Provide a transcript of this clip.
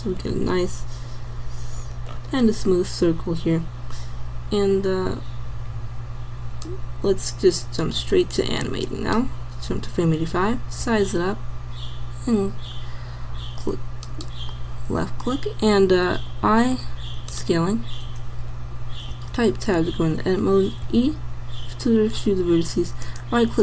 So we get a nice and a smooth circle here. And let's just jump straight to animating now. Jump to frame 85, size it up, and click, left click, and I scaling. Type tab to go into edit mode, E to choose the vertices, right click